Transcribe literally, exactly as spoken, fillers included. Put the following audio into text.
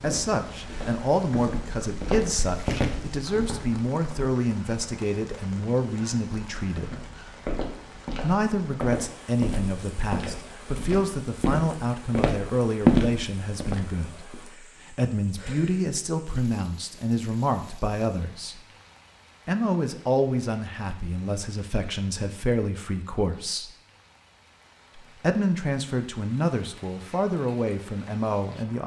As such, and all the more because it is such, it deserves to be more thoroughly investigated and more reasonably treated. Neither regrets anything of the past, but feels that the final outcome of their earlier relation has been good. Edmund's beauty is still pronounced and is remarked by others. M O is always unhappy unless his affections have fairly free course. Edmund transferred to another school farther away from M O, and the